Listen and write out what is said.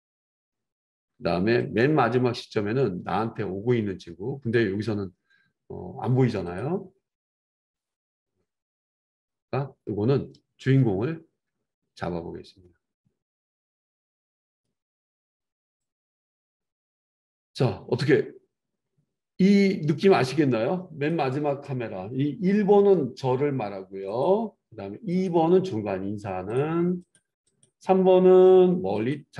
그 다음에 맨 마지막 시점에는 나한테 오고 있는 친구. 근데 여기서는 안 보이잖아요. 그러니까 이거는 주인공을 잡아보겠습니다. 자, 어떻게 이 느낌 아시겠나요? 맨 마지막 카메라. 이 1번은 저를 말하고요. 그 다음에 2번은 중간 인사하는, 3번은 멀리